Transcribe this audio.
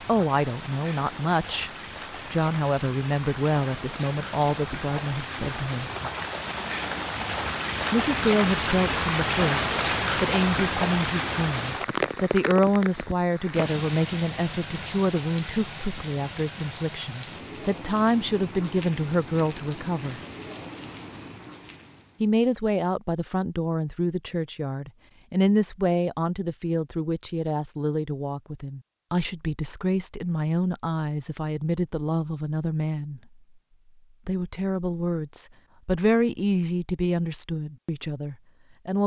"Oh, I don't know, not much." John, however, remembered well at this moment all that the gardener had said to him. Mrs. Dale had felt from the first that Eames was coming too soon, that the Earl and the Squire together were making an effort to cure the wound too quickly after its infliction, that time should have been given to her girl to recover. He made his way out by the front door and through the churchyard, and in this way on to the field through which he had asked Lily to walk with him. "I should be disgraced in my own eyes if I admitted the love of another man." They were terrible words, but very easy to be understood each other, and will